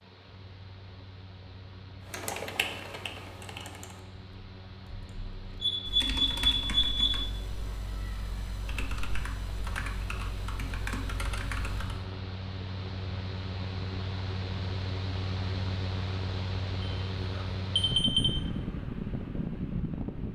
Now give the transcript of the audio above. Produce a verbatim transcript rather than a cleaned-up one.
(no speech)